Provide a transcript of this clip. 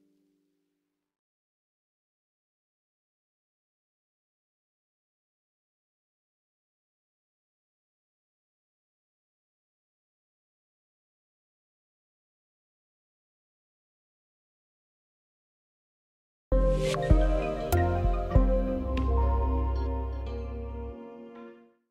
(no speech)